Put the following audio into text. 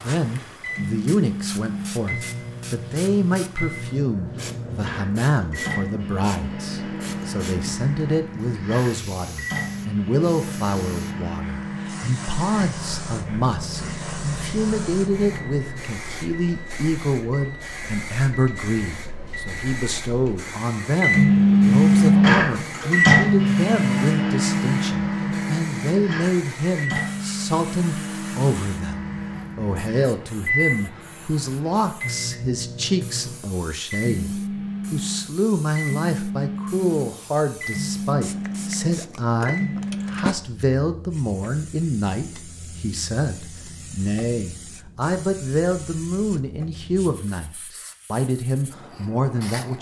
Then the eunuchs went forth, that they might perfume the hammam for the brides. So they scented it with rose water and willow flower water, and pods of musk, and fumigated it with kahili eaglewood and ambergris. So he bestowed on them robes of honor, and treated them with distinction, and they made him sultan over them. O hail to him whose locks his cheeks o'ershade, who slew my life by cruel hard despite. Said I, hast veiled the morn in night? He said, Nay, I but veiled the moon in hue of night. Bited him more than that which